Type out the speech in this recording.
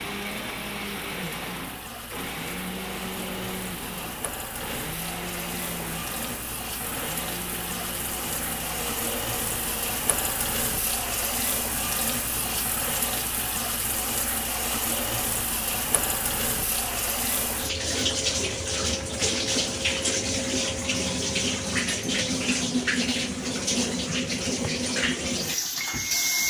(no speech)